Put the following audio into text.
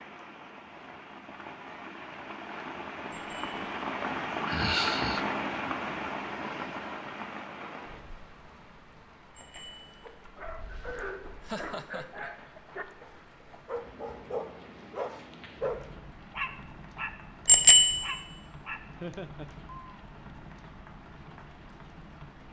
(no speech)